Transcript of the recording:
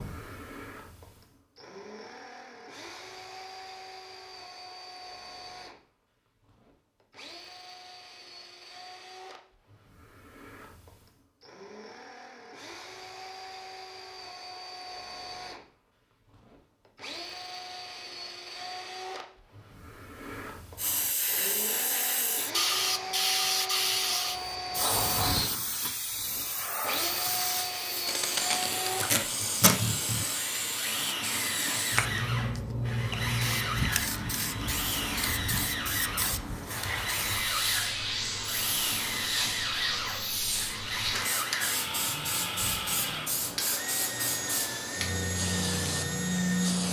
(no speech)